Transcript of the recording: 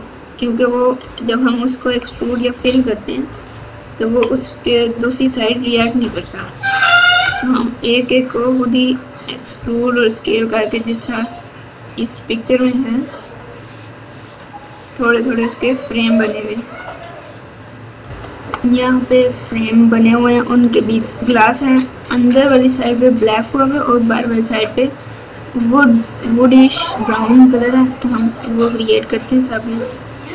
क्योंकि वो जब हम उसको एक्सट्रूड या फिल करते हैं तो वो उसके दूसरी साइड रिएक्ट नहीं करता। तो हम एक एक को खुद ही एक्सट्रूड और स्केल करके जिस तरह इस पिक्चर में है थोड़े थोड़े उसके फ्रेम बने हुए, यहाँ पे फ्रेम बने हुए हैं, उनके बीच ग्लास है, अंदर वाली साइड पे ब्लैक हुआ है और बाहर वाली साइड पे वुडिश ब्राउन कलर है। तो हम वो क्रिएट करते हैं सब में।